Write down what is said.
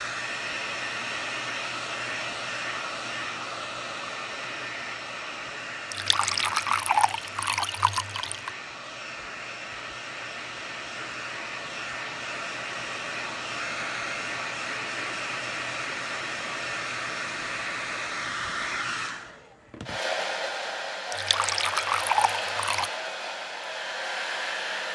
(no speech)